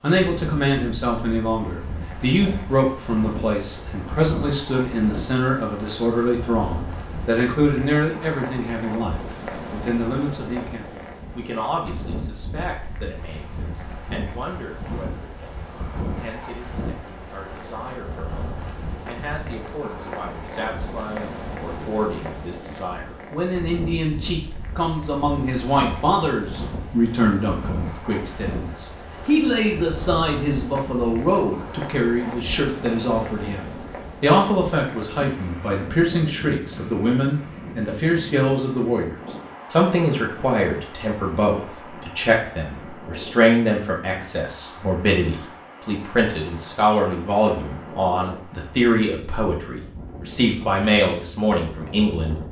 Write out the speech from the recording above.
Unable to command himself any longer, the youth broke from the place, and presently stood in the centre of a disorderly throng that included nearly everything having life within the limits of the encampment. We can obviously suspect that it may exist, and wonder whether it does. Hence it is connected with our desire for hope, and has the importance of either satisfying or thwarting this desire. "When an Indian chief comes among his white fathers," returned Duncan with great steadiness, "he lays aside his buffalo robe to carry the shirt that is offered him." The awful effect was heightened by the piercing shrieks of the women and the fierce yells of the warriors. Something is required to temper both, to check them, restrain them from excess, morbidity, printed in scholarly volume on The Theory of Poetry, received by mail this morning from England,